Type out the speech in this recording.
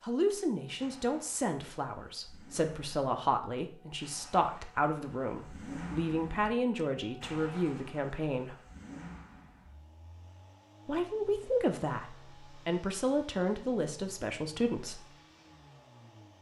"Hallucinations don't send flowers," said Priscilla hotly, and she stalked out of the room, leaving Patty and Georgie to review the campaign. "Why didn't we think of that?" And Priscilla turned to the list of special students.